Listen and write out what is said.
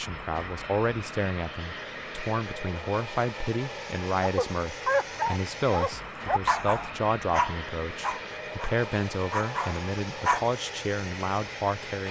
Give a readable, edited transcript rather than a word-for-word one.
crowd was already staring at them, torn between horrified pity and riotous mirth, and as Phyllis, with her svelte, jaw-dropping approach, the pair bent over and amid a college cheer and loud, far-carrying